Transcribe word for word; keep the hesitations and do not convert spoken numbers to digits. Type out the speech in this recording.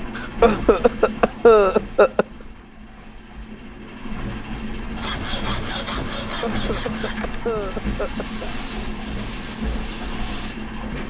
(no speech)